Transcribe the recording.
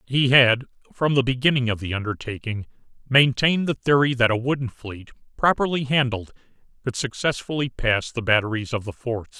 He had, from the beginning of the undertaking, maintained the theory that a wooden fleet, properly handled, could successfully pass the batteries of the forts.